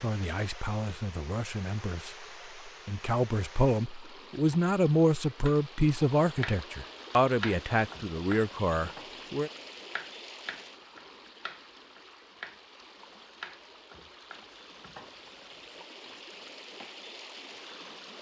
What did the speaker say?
or the ice palace of the Russian empress in Cowper's poem was not a more superb piece of architecture. Ought to be attacked through the rear car.